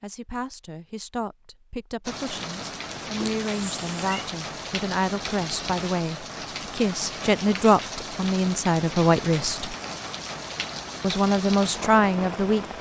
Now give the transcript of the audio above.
As he passed her, he stopped, picked up her cushions, and rearranged them about her, with an idle caress by the way. A kiss gently dropped on the inside of her white wrist. It was one of the most trying of the week.